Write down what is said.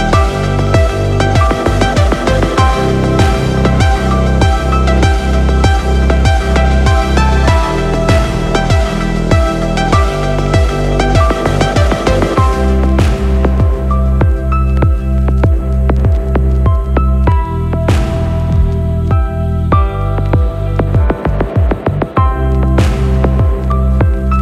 (no speech)